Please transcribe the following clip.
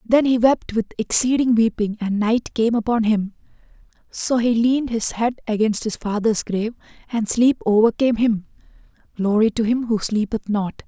Then he wept with exceeding weeping, and night came upon him. So he leaned his head against his father's grave, and sleep overcame him. Glory to him who sleepeth not,